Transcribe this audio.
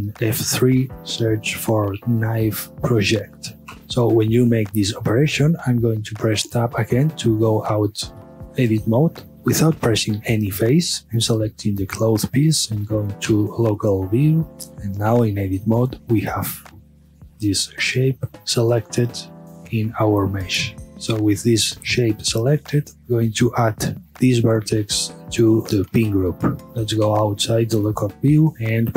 F3, search for knife project. So when you make this operation, I'm going to press tab again to go out edit mode. Without pressing any face, I'm selecting the cloth piece and going to local view. And now in edit mode, we have this shape selected in our mesh. So with this shape selected, I'm going to add this vertex to the pin group. Let's go outside the lookup view and